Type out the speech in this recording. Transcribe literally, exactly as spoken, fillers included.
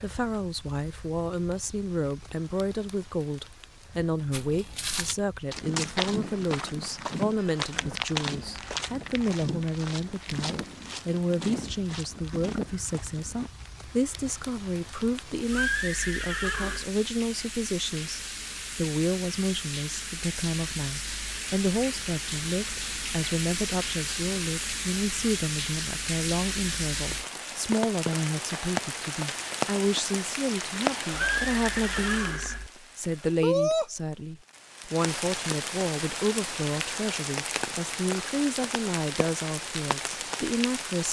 The pharaoh's wife wore a muslin robe embroidered with gold, and on her wig a circlet in the form of a lotus ornamented with jewels. Had the miller whom I remembered died, and were these changes the work of his successor? This discovery proved the inaccuracy of Lecoq's original suppositions. The wheel was motionless at the time of night, and the whole structure looked as remembered objects will look when we see them again after a long interval, smaller than I had supposed it to be. "I wish sincerely to help you, but I have not the means," said the lady sadly. "One fortunate war would overflow our treasury, as the increase of the Nile does our fields. The inaccuracy